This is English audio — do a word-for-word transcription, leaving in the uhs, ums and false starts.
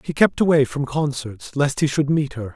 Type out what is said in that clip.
He kept away from concerts lest he should meet her.